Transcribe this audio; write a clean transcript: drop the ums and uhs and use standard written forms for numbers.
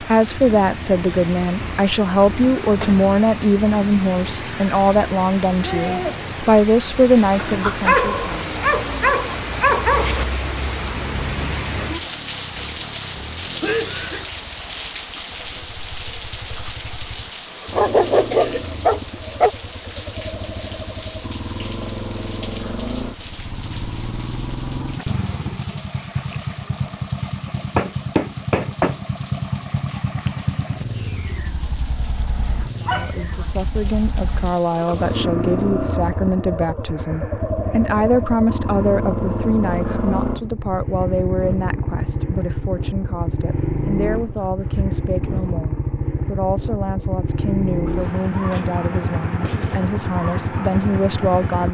"As for that," said the good man, "I shall help you or to morn at even of an horse, and all that long done to you." By this were the knights of the country come. Is the suffragan of Carlisle that shall give you the sacrament of baptism. And either promised other of the three knights not to depart while they were in that quest, but if fortune caused it. And therewithal the king spake no more. But all Sir Launcelot's kin knew for whom he went out of his mind, and his harness. Then he wist well God